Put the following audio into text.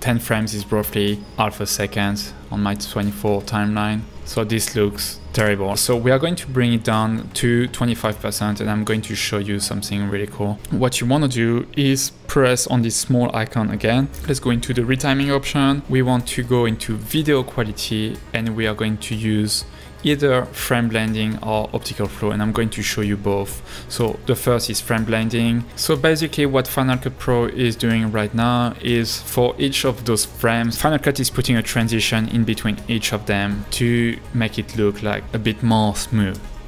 10 frames is roughly half a second on my 24 timeline. So this looks terrible. So we are going to bring it down to 25% and I'm going to show you something really cool. What you want to do is press on this small icon again. Let's go into the retiming option. We want to go into video quality and we are going to use either frame blending or optical flow, and I'm going to show you both. So the first is frame blending. So basically what Final Cut Pro is doing right now is for each of those frames, Final Cut is putting a transition in between each of them to make it look like a bit more smooth.